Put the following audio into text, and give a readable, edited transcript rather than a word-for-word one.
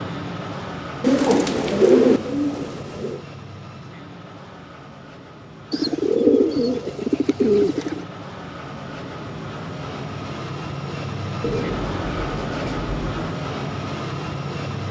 (no speech)